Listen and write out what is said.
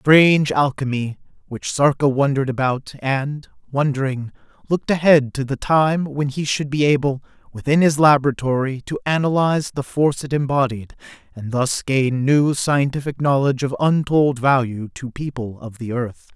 strange alchemy which Sarka wondered about and, wondering, looked ahead to the time when he should be able, within his laboratory, to analyze the force it embodied, and thus gain new scientific knowledge of untold value to people of the Earth.